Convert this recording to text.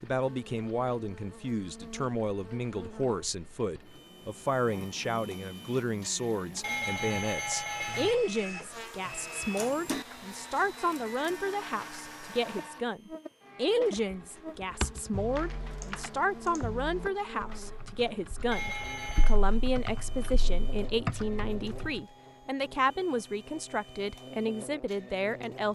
The battle became wild and confused, a turmoil of mingled horse and foot, of firing and shouting, and of glittering swords and bayonets. "Injuns!" gasps Mord, and starts on the run for the house to get his gun. "Injuns!" gasps Mord, and starts on the run for the house to get his gun. Columbian Exposition in 1893, and the cabin was reconstructed and exhibited there and elsewhere.